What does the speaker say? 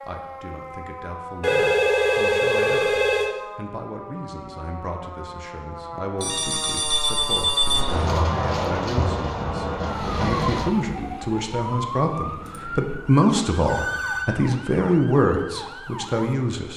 I do not think it doubtful now, nor shall I ever. And by what reasons I am brought to this assurance, I will briefly set forth and the conclusion to which thou hast brought them. But most of all, at these very words which thou usest,